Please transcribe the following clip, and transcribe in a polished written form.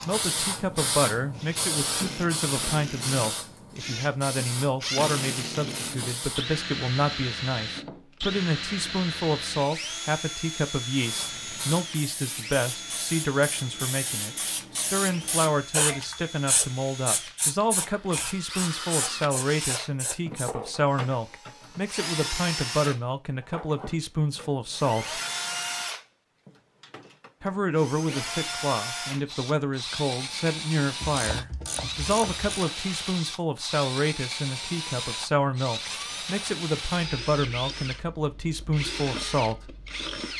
Melt a teacup of butter, mix it with 2/3 of a pint of milk. If you have not any milk, water may be substituted, but the biscuit will not be as nice. Put in a teaspoonful of salt, half a teacup of yeast. Milk yeast is the best. See directions for making it. Stir in flour till it is stiff enough to mold up. Dissolve a couple of teaspoonsful of saleratus in a teacup of sour milk. Mix it with a pint of buttermilk and a couple of teaspoonsful of salt. Cover it over with a thick cloth, and if the weather is cold, set it near a fire. Dissolve a couple of teaspoonsful of saleratus in a teacup of sour milk. Mix it with a pint of buttermilk and a couple of teaspoonsful of salt.